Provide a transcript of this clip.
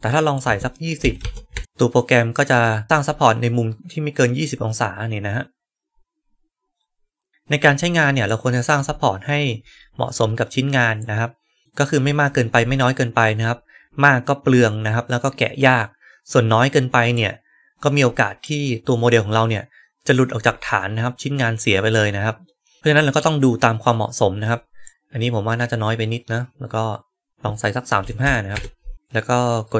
แต่ถ้าลองใส่สัก20ตัวโปรแกรมก็จะตั้งซัพพอร์ตในมุมที่ไม่เกิน20องศาเนี่ยนะฮะในการใช้งานเนี่ยเราควรจะสร้างซัพพอร์ตให้เหมาะสมกับชิ้นงานนะครับก็คือไม่มากเกินไปไม่น้อยเกินไปนะครับมากก็เปลืองนะครับแล้วก็แกะยากส่วนน้อยเกินไปเนี่ยก็มีโอกาสที่ตัวโมเดลของเราเนี่ยจะหลุดออกจากฐานนะครับชิ้นงานเสียไปเลยนะครับเพราะฉะนั้นเราก็ต้องดูตามความเหมาะสมนะครับอันนี้ผมว่าน่าจะน้อยไปนิดนะแล้วก็ลองใส่สัก35นะครับแล้วก็ก